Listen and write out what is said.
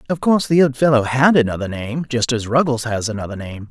Of course, the old fellow had another name, just as Ruggles has another name.